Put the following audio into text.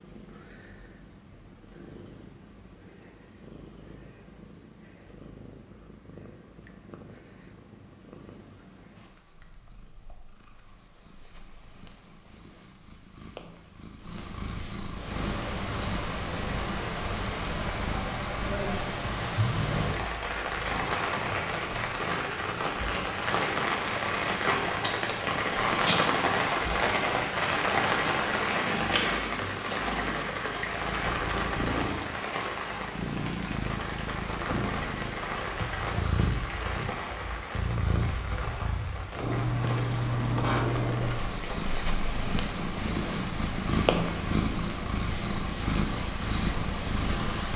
(no speech)